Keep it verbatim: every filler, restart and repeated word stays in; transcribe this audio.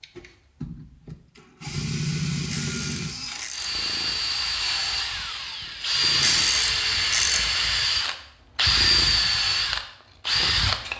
(no speech)